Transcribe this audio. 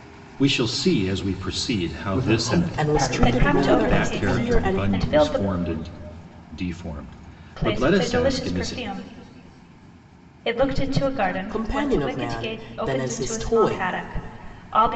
We shall see as we proceed how this and bacteria and bunion is formed and deformed. But let us ask in this. It looked into a garden, companion of man, then as his toy.